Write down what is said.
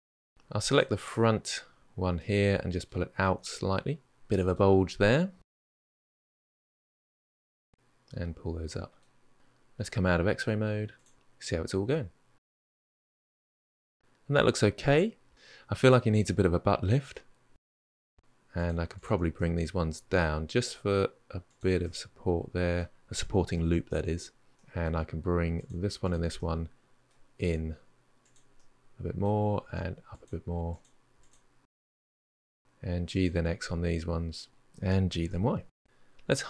I'll select the front one here and just pull it out slightly. Bit of a bulge there. And pull those up. Let's come out of X-ray mode, see how it's all going. And that looks okay. I feel like it needs a bit of a butt lift. And I can probably bring these ones down just for a bit of support there, a supporting loop that is. And I can bring this one and this one in a bit more and up a bit more. And G then X on these ones and G then Y. Let's